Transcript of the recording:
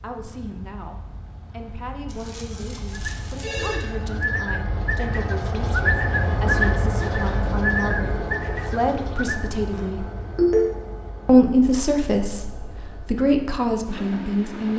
I will see him now." And Patty wondered vaguely what had come to her gentle voiced mistress, as she insisted upon calling Margaret, fled precipitately. Only the surface, the great cause behind things, I